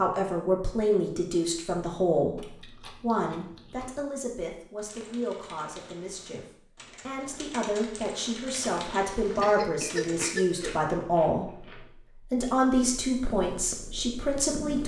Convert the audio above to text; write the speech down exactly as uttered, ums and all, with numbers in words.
however, were plainly deduced from the whole. One, that Elizabeth was the real cause of the mischief, and the other, that she herself had been barbarously misused by them all. And on these two points she principally